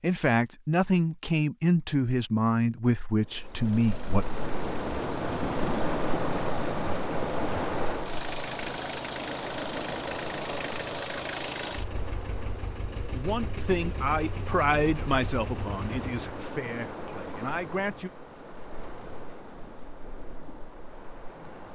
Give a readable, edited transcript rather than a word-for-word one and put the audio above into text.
In fact, nothing came into his mind with which to meet what one thing I pride myself upon, it is fair play, and I grant you